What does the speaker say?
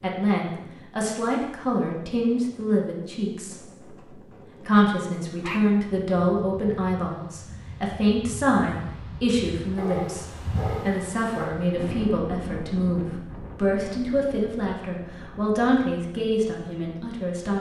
At length, a slight color tinged the livid cheeks. Consciousness returned to the dull, open eyeballs. A faint sigh issued from the lips, and the sufferer made a feeble effort to move, burst into a fit of laughter, while Dantes gazed on him in utter astonishment.